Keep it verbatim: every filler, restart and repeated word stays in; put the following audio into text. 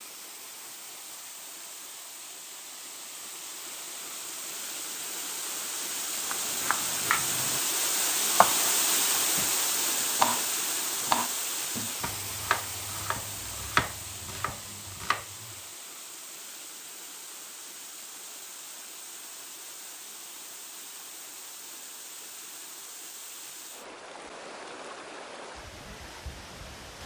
(no speech)